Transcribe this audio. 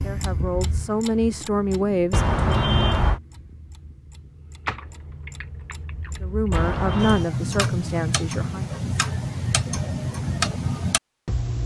There have rolled so many stormy waves. The rumor of none of the circumstances, Your Highness.